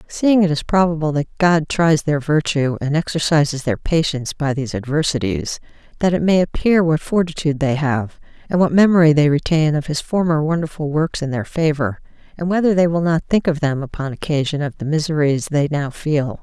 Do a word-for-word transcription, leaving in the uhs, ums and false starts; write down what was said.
Seeing it as probable that God tries their virtue and exercises their patience by these adversities, that it may appear what fortitude they have, and what memory they retain of his former wonderful works in their favor, and whether they will not think of them upon occasion of the miseries they now feel.